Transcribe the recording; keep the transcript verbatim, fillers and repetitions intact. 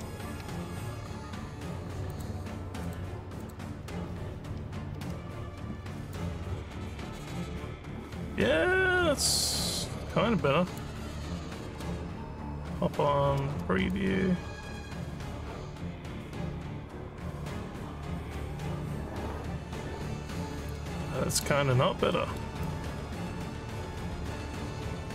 Yeah, that's kind of better. Hop on preview. That's kind of not better.